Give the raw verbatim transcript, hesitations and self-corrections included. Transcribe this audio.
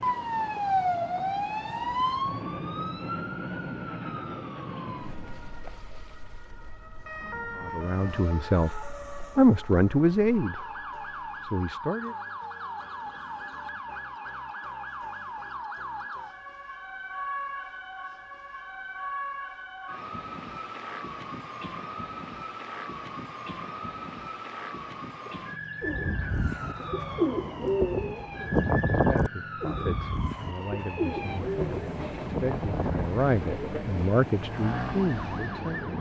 Around to himself, I must run to his aid. So he started. Expected to arrive at Market Street.